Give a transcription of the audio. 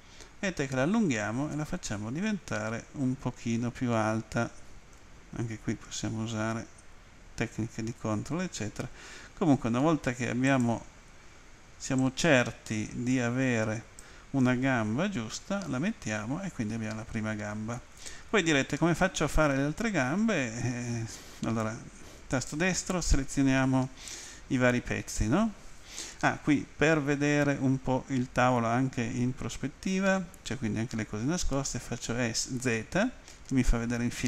vedete che la allunghiamo e la facciamo diventare un pochino più alta. Anche qui possiamo usare tecniche di controllo eccetera. Comunque una volta che siamo certi di avere una gamba giusta, la mettiamo e quindi abbiamo la prima gamba. Poi direte come faccio a fare le altre gambe? Allora, tasto destro, selezioniamo i vari pezzi, no? Qui per vedere un po' il tavolo anche in prospettiva, cioè quindi anche le cose nascoste, faccio Z, che mi fa vedere il filo